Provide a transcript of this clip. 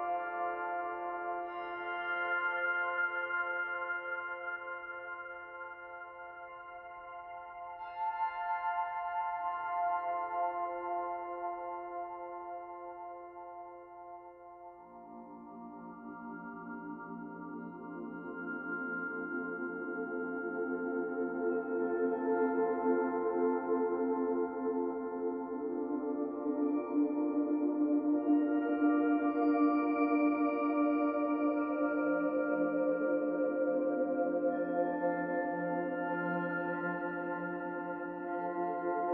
(no speech)